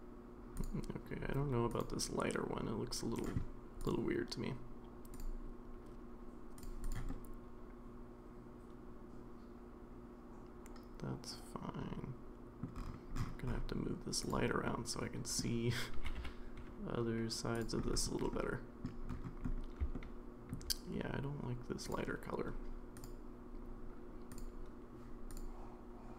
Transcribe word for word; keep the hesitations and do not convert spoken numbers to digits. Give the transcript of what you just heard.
Okay, I don't know about this lighter one. It looks a little, little weird to me. That's fine. I'm gonna have to move this light around so I can see other sides of this a little better. Yeah, I don't like this lighter color.